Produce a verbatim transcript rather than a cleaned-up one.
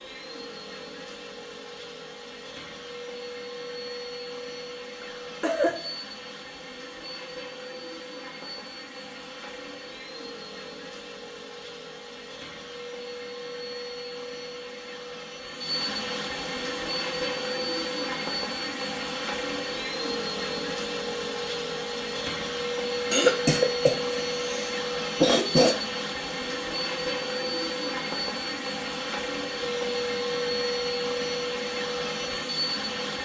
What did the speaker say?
(no speech)